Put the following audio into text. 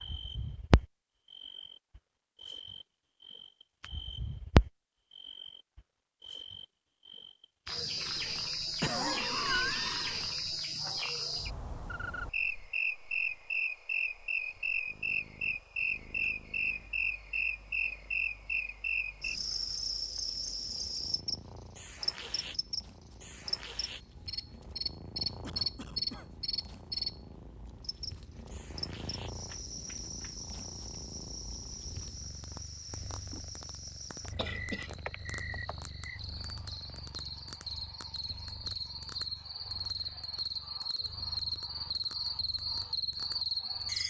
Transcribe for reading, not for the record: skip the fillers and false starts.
(no speech)